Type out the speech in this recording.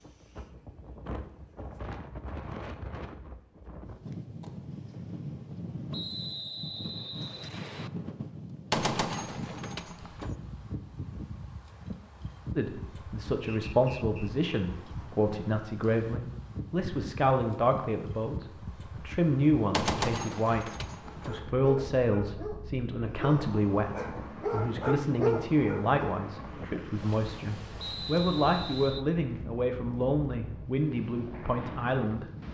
In such a responsible position," quoted Natty gravely. Bliss was scowling darkly at the boat. A trim new one, painted white, whose furled sails seemed unaccountably wet, and whose glistening interior likewise dripped with moisture. Where would life be worth living away from lonely, windy Blue Point Island?